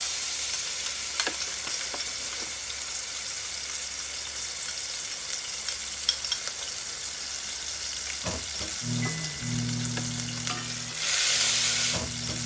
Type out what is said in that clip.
(no speech)